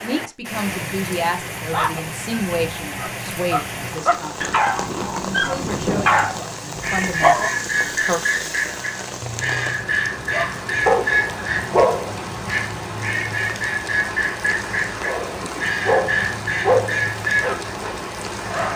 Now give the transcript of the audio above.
Meeks becomes enthusiastic over the insinuation of persuasion of this company. Closer shows himself fundamental purpose.